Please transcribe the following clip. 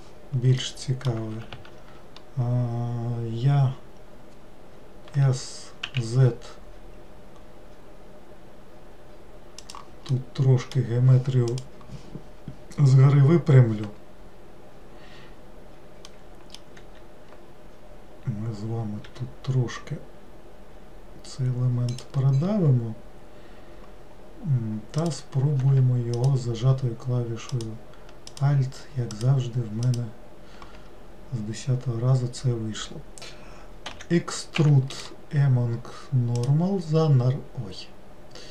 більш цікаве. Я SZ. Тут трошки геометрію згори випрямлю. Ми з вами тут трошки цей елемент продавимо та спробуємо його зажатою клавішою Alt, як завжди в мене з 10-го разу це вийшло. Extrude Among Normal за